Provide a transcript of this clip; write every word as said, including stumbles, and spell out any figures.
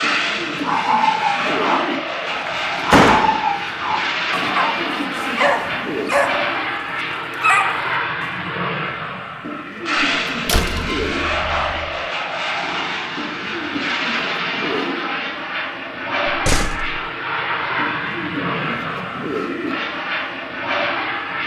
(no speech)